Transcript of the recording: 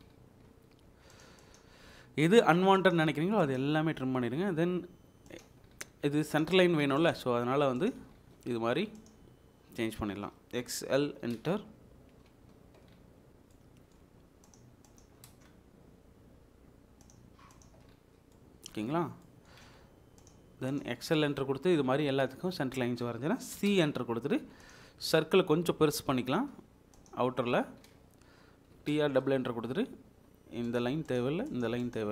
எது அன்வான்ட் நினைக்கிறீங்களோ அது எல்லாமே ட்ரிம் பண்ணிடுங்க. தென் இது சென்டர் லைன் வேணும்ல, ஸோ அதனால் வந்து இது மாதிரி சேஞ்ச் பண்ணிடலாம். XL enter. ஓகேங்களா? தென் XL என்டர் கொடுத்து இது மாதிரி எல்லாத்துக்கும் சென்டர் லைன்ஸ் வரைஞ்சினா C என்டர் கொடுத்துட்டு சர்க்கிளை கொஞ்சம் பெருசு பண்ணிக்கலாம். அவுட்டரில் TR டபுள் என்டர் கொடுத்துட்டு இந்த லைன் தேவையில்லை, இந்த லைன் தேவை.